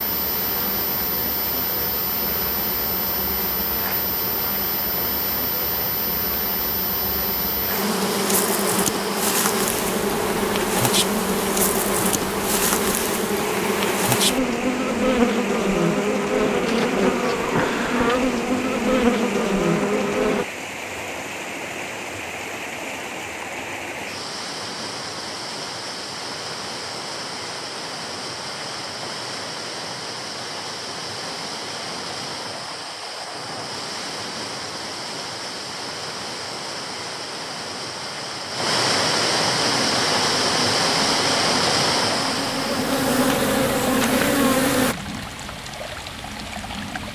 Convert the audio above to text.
(no speech)